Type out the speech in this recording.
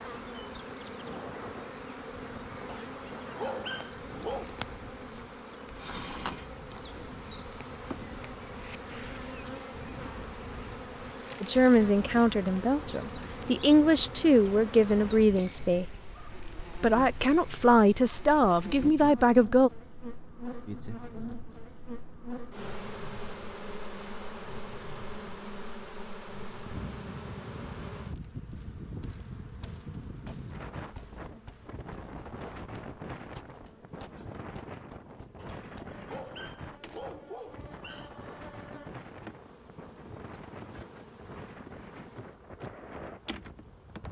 The Germans encountered in Belgium. The English, too, were given a breathing space. But I cannot fly to starve. Give me thy bag of gold.